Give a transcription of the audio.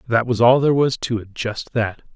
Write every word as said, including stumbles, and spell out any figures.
That was all there was to it, just that.